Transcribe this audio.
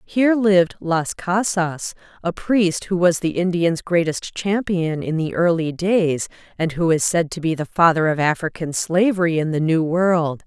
Here lived Las Casas, a priest who was the Indians' greatest champion in the early days and who is said to be the father of African slavery in the New World.